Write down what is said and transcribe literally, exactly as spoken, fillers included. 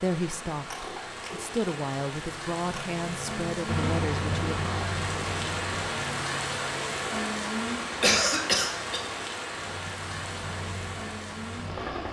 There he stopped, and stood a while with his broad hands spread over the letters which he had marked.